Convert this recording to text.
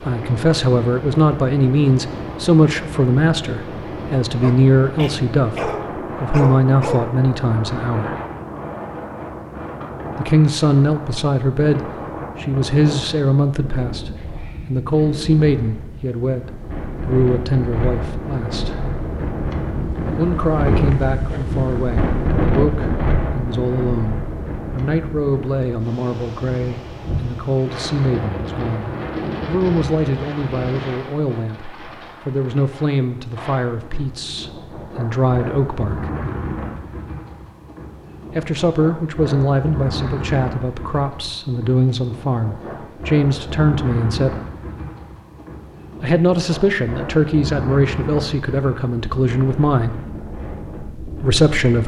I confess, however, it was not by any means so much for the master as to be near Elsie Duff, of whom I now thought many times an hour. The king's son knelt beside her bed. She was his ere a month had passed, and the cold sea maiden he had wed grew a tender wife at last. One cry came back from far away. I woke and was all alone. Her night robe lay on the marble grey, and the cold sea maiden was gone. The room was lighted only by a little oil lamp, for there was no flame to the fire of peats and dried oak bark. After supper, which was enlivened by simple chat about the crops and the doings on the farm, James turned to me and said, "I had not a suspicion that Turkey's admiration of Elsie could ever come into collision with mine." The reception of